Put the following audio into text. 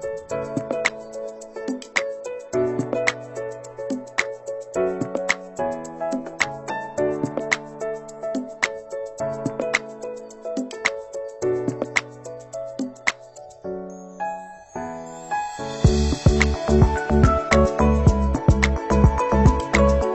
(no speech)